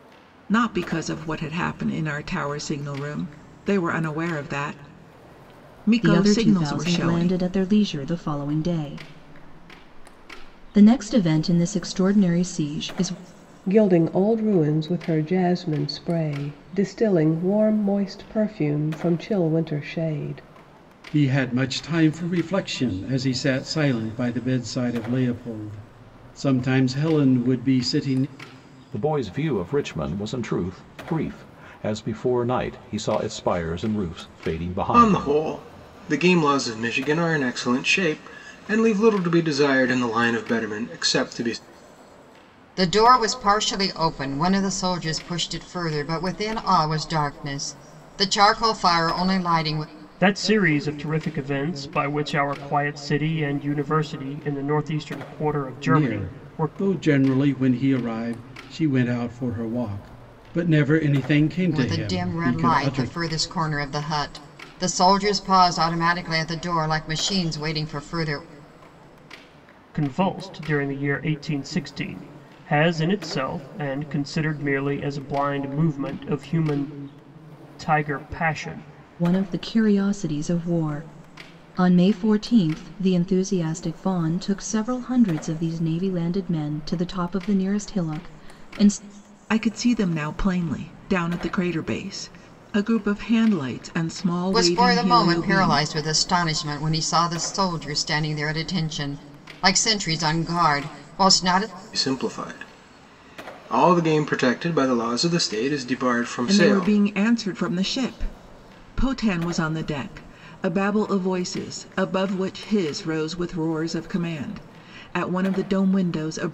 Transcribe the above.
Not because of what had happened in our tower signal room. They were unaware of that. Miko's signals were showing. Landed at their leisure the following day. The next event in this extraordinary siege is gilding old ruins with her jasmine spray, distilling warm, moist perfume from chill winter shade. He had much time for reflection as he sat silent by the bedside of Leopold. Sometimes Helen would be sitting. The boy's view of Richmond was in truth brief, as before night he saw its spires and roofs fading behind. On the whole, the game laws of Michigan are in excellent shape, and leave little to be desired in the line of betterment, except to be... The door was partially open. One of the soldiers pushed it further, but within all was darkness, the charcoal fire only lighting with... That series of terrific events by which our quiet city and university in the northeastern quarter of Germany were... Though generally when he arrived, she went out for her walk, but never anything came to him. With a dim red light at the furthest corner of the hut, the soldiers paused automatically at the door like machines waiting for further... Convulsed during the year 1816, has in itself, and considered merely as a blind movement of human tiger passion, one of the curiosities of war. On May 14th, the enthusiastic Vaughan took several hundreds of these Navy-landed men to the top of the nearest hillock, and I could see them now plainly, down at the crater base. A group of handlights and small was for the moment paralyzed with astonishment when he saw the soldiers standing there at attention, like sentries on guard, whilst not simplified. All the game protected by the laws of the state is debarred from sale. And they were being answered from the ship. Potan was on the deck, a babble of voices, above which his rose with roars of command. At one of the dome windows a